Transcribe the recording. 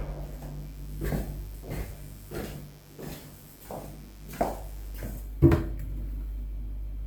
(no speech)